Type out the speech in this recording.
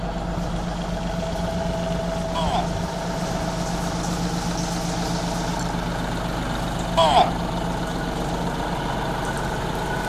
(no speech)